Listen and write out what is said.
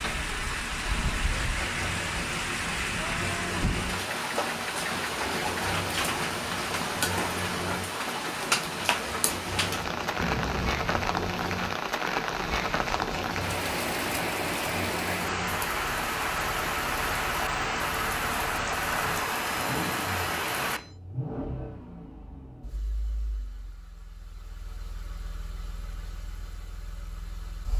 (no speech)